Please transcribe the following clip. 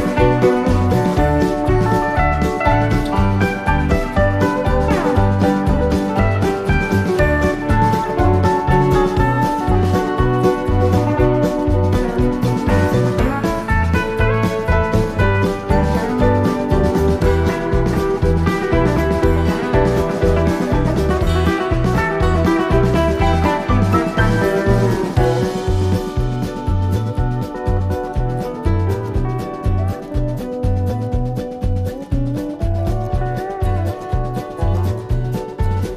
(no speech)